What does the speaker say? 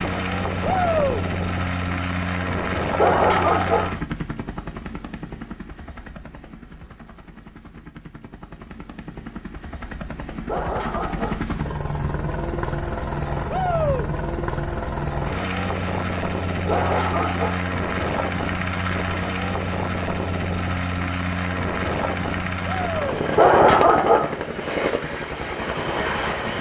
(no speech)